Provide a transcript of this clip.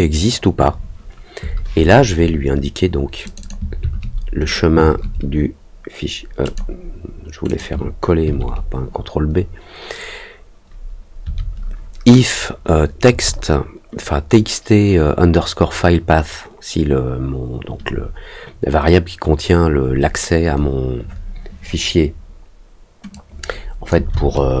existe ou pas. Et là, je vais lui indiquer donc le chemin du fichier. Je voulais faire un coller, moi, pas un CTRL B. If text, enfin txt underscore file path, si la variable qui contient l'accès à mon fichier, en fait pour